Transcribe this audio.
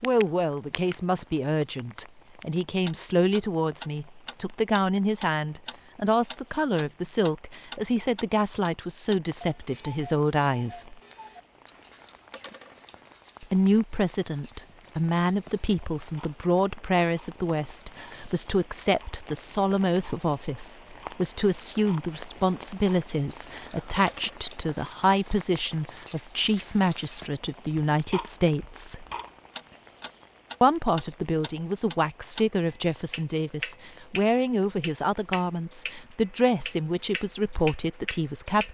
Well, the case must be urgent. And he came slowly towards me, took the gown in his hand, and asked the colour of the silk, as he said the gaslight was so deceptive to his old eyes. A new president, a man of the people from the broad prairies of the West, was to accept the solemn oath of office, was to assume the responsibilities attached to the high position of Chief Magistrate of the United States. One part of the building was a wax figure of Jefferson Davis, wearing over his other garments the dress in which it was reported that he was captured.